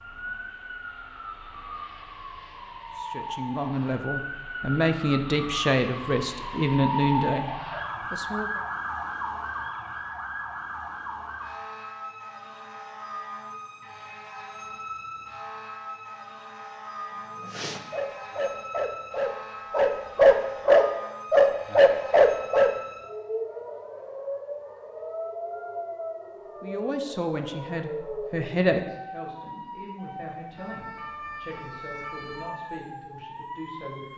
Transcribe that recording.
Stretching long and level and making a deep shade of rest even at noonday. Let's walk. We always saw when she had her headaches, Helston, even without her telling. Checked herself, but would not speak until she could do so with